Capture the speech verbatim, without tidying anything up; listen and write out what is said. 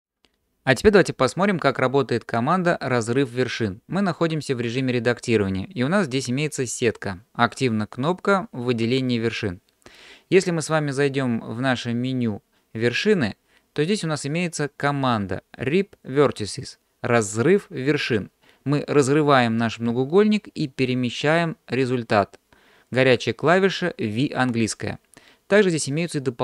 А теперь давайте посмотрим, как работает команда «Разрыв вершин». Мы находимся в режиме редактирования, и у нас здесь имеется сетка, активна кнопка «Выделение вершин». Если мы с вами зайдем в наше меню «Вершины», то здесь у нас имеется команда «Rip Vertices» – «Разрыв вершин». Мы разрываем наш многоугольник и перемещаем результат. Горячая клавиша V английская. Также здесь имеются и дополнительные